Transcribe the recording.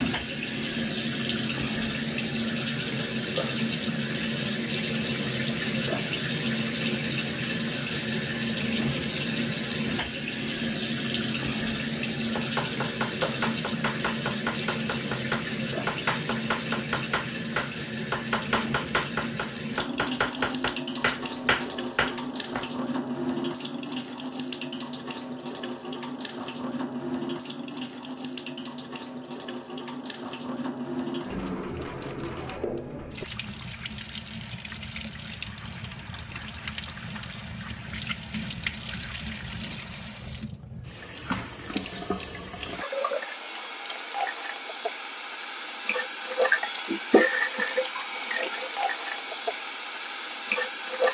(no speech)